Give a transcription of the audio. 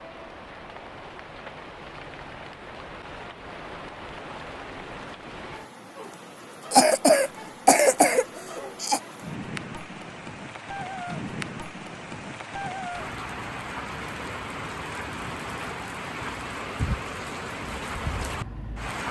(no speech)